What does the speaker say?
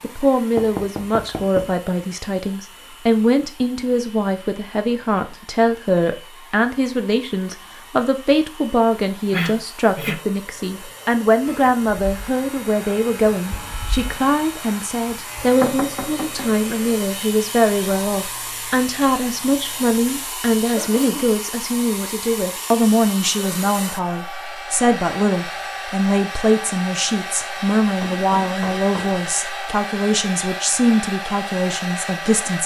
The poor miller was much horrified by these tidings, and went in to his wife with a heavy heart to tell her and his relations of the fateful bargain he had just struck with the nixie. And when the grandmother heard of where they were going, she cried and said, there was once upon a time a miller who was very well off, and had as much money and as many goods as he knew what to do with. All the morning she was melancholy, said but little, and laid plates in her sheets, murmuring the while in a low voice calculations which seemed to be calculations of distances.